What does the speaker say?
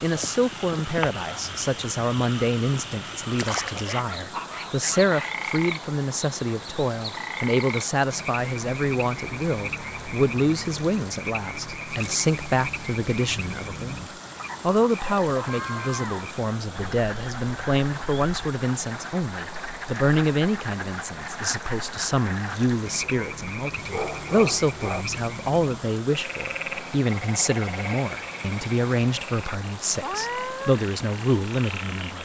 In a still-form paradise, such as our mundane instincts lead us to desire, the seraph, freed from the necessity of toil, and able to satisfy his every want at will, would lose his wings at last, and sink back to the condition of a bird. Although the power of making visible the forms of the dead has been claimed for one sort of incense only, the burning of any kind of incense is supposed to summon viewless spirits in multitude. Those silkworms have all that they wish for, even considerably more, to be arranged for a party of 6, though there is no rule limiting the number.